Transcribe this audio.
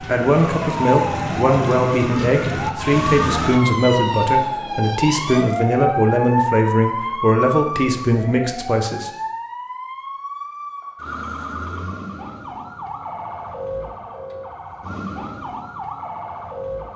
Add 1 cup of milk, 1 well-beaten egg, 3 tablespoons of melted butter, and a teaspoon of vanilla or lemon flavoring, or a level teaspoon of mixed spices.